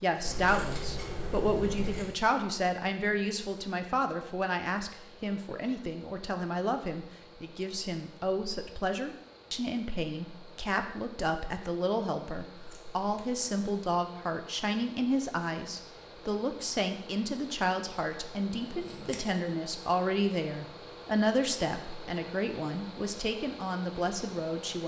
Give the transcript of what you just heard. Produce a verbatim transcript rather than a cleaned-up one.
Yes, doubtless. But what would you think of a child who said, "I am very useful to my father, for when I ask him for anything, or tell him I love him, it gives him, oh, such pleasure?" In pain, Cap looked up at the little helper, all his simple dog heart shining in his eyes. The look sank into the child's heart and deepened the tenderness already there. Another step, and a great one, was taken on the blessed road she